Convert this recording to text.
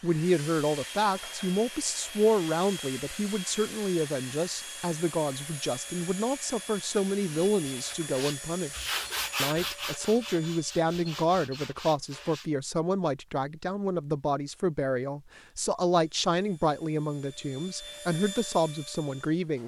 When he had heard all the facts, Eumolpus swore roundly that he would certainly avenge us, as the gods were just and would not suffer so many villainies to go unpunished. At night, a soldier who was standing guard over the crosses for fear someone might drag down one of the bodies for burial, saw a light shining brightly among the tombs, and heard the sobs of someone grieving.